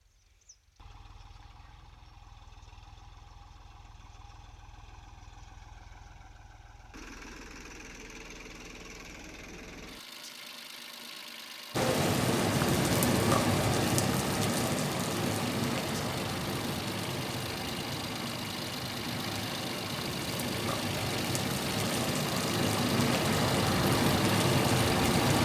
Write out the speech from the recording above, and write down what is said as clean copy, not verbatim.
(no speech)